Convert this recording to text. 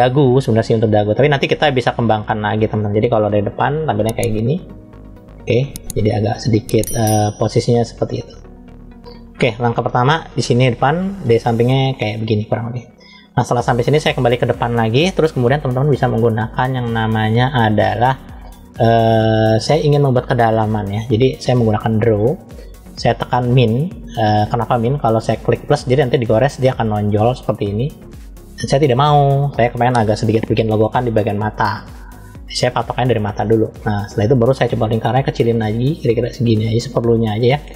dagu sebenarnya sih untuk dagu, tapi nanti kita bisa kembangkan lagi teman-teman. Jadi kalau dari depan tampilnya kayak gini. Oke, jadi agak sedikit posisinya seperti itu. Oke, langkah pertama di sini depan, di sampingnya kayak begini kurang lebih. Nah, setelah sampai sini saya kembali ke depan lagi, terus kemudian teman-teman bisa menggunakan yang namanya adalah saya ingin membuat kedalaman ya. Jadi saya menggunakan draw, saya tekan min. Kenapa min? Kalau saya klik plus, jadi nanti digores dia akan nonjol seperti ini. Dan saya tidak mau, saya kepengen agak sedikit bikin logokan di bagian mata. Saya patokannya dari mata dulu. Nah, setelah itu baru saya coba lingkarannya kecilin lagi, kira-kira segini aja, seperlunya aja ya.